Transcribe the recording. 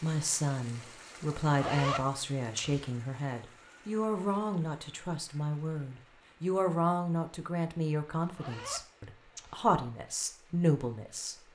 "My son," replied Anne of Austria, shaking her head, "you are wrong not to trust my word. You are wrong not to grant me your confidence. Haughtiness, nobleness,